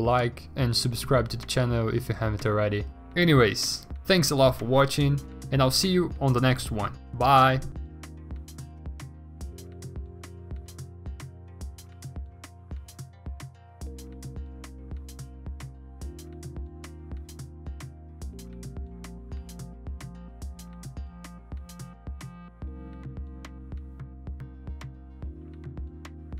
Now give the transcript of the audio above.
like and subscribe to the channel if you haven't already. Anyways, thanks a lot for watching, and I'll see you on the next one. Bye!